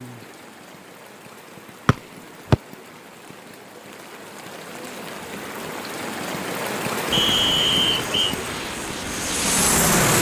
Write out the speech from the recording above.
(no speech)